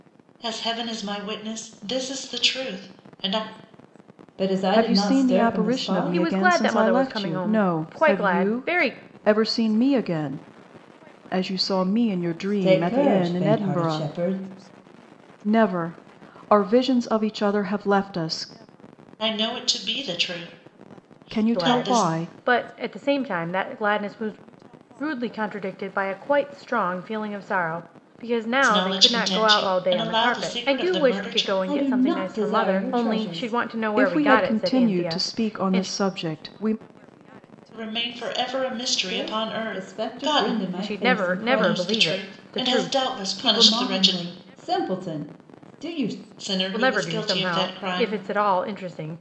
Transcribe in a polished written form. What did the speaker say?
As heaven is my witness, this is the truth, and I... But as I Have you seen the apparition of me again since I left you? No. Quite glad. You ever seen me again? As you saw me in your dream at the inn in Edinburgh? Never. Our visions of each other have left us. I know it to be the truth. Can you tell why? But at the same time, that gladness was rudely contradicted by a quite strong feeling of sorrow. Because now they could not go out all day on the carpet. I do wish we could go and get something nice for Mother, only she'd want to know where we got it, said Anthea. If we had continued to speak on this subject, we... remain forever a mystery upon earth. God, she'd never believe it. And has doubtless punished the wretched simpleton. Do you sinner who was guilty of that crime? If it's at all interesting.